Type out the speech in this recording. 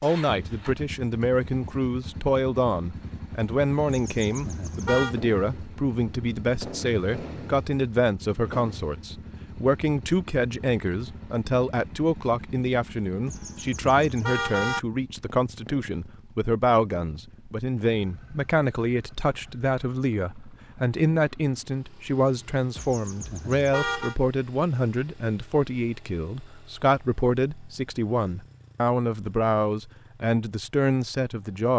All night the British and American crews toiled on, and when morning came, the Belvidera, proving to be the best sailor, got in advance of her consorts, working 2 kedge anchors until at 2 o'clock in the afternoon she tried in her turn to reach the Constitution with her bow guns, but in vain. Mechanically it touched that of Leah, and in that instant she was transformed. Rail reported 148 killed, Scott reported 61. Down of the brows, and the stern set of the jaw